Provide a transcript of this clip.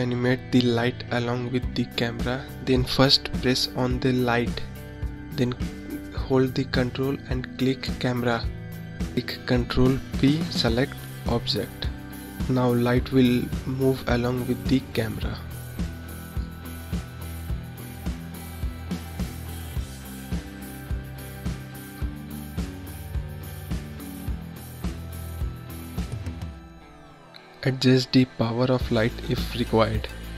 Animate the light along with the camera. Then first press on the light, then hold the control and click camera. Click Ctrl P, select object. Now light will move along with the camera. Adjust the power of light if required.